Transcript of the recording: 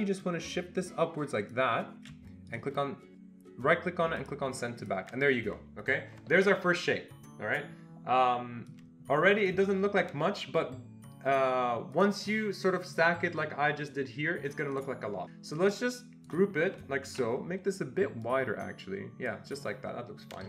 You just want to shift this upwards like that and click on, right click on it and click on send to back. And there you go, okay? There's our first shape, all right? Already it doesn't look like much, but once you sort of stack it like I just did here, it's gonna look like a lot. So let's just group it like so. Make this a bit wider actually. Yeah, just like that, that looks fine.